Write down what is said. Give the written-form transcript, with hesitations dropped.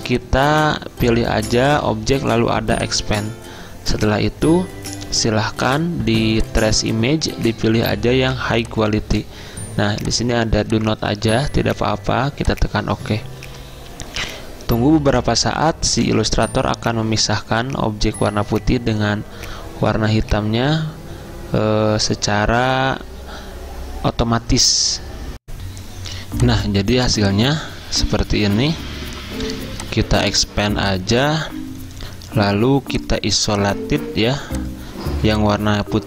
kita pilih aja objek lalu ada expand. Setelah itu silahkan di trace image dipilih aja yang high quality. Nah, di sini ada do not aja, tidak apa-apa, kita tekan OK. Tunggu beberapa saat, si ilustrator akan memisahkan objek warna putih dengan warna hitamnya secara otomatis. Nah, jadi hasilnya seperti ini. Kita expand aja, lalu kita isolated ya, yang warna putih